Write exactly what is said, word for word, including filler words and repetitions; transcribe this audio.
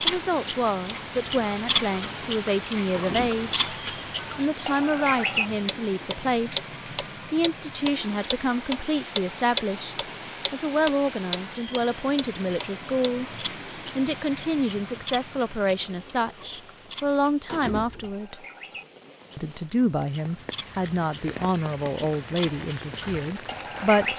The result was that when at length he was eighteen years of age, and the time arrived for him to leave the place, the institution had become completely established as a well-organised and well-appointed military school, and it continued in successful operation as such for a long time afterward. To do by him had not the honourable old lady interfered, but